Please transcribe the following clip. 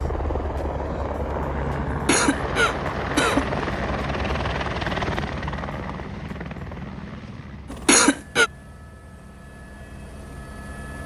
(no speech)